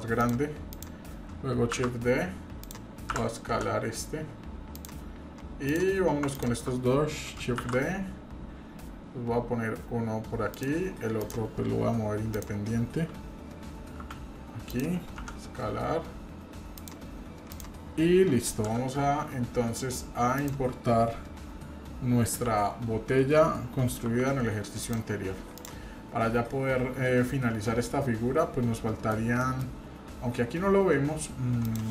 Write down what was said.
grande, luego Shift D, voy a escalar este y vámonos con estos dos, Shift D, pues voy a poner uno por aquí, el otro pues lo voy a mover independiente, aquí, escalar y listo. Vamos a entonces a importar nuestra botella construida en el ejercicio anterior. Para ya poder finalizar esta figura, pues nos faltarían, aunque aquí no lo vemos,